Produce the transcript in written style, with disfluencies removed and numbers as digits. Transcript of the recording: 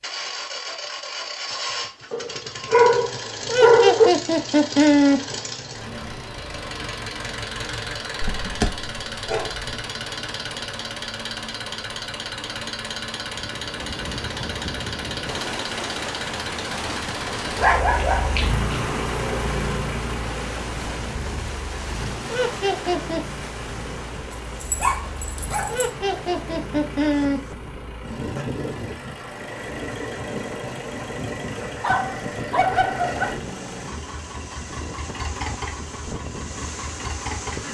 (no speech)